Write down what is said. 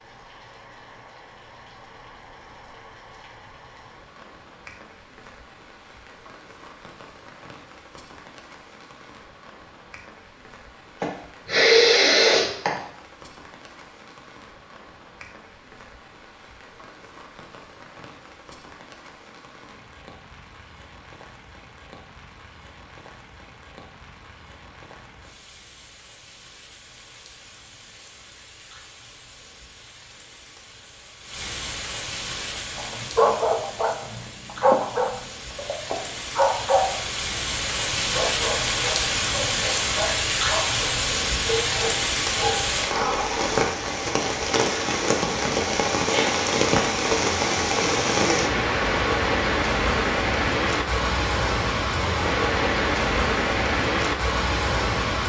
(no speech)